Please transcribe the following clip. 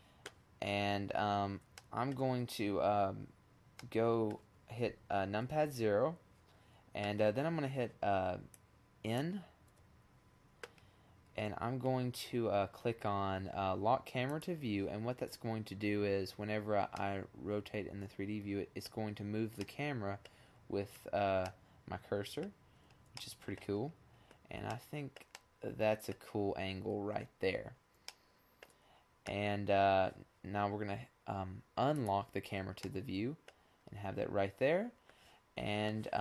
and I'm going to go hit numpad 0, and then I'm going to hit N, and I'm going to click on lock camera to view, and what that's going to do is whenever I rotate in the 3D view, it's going to move the camera with my cursor, which is pretty cool, and I think that's a cool angle right there. And now we're going to unlock the camera to the view and have that right there, and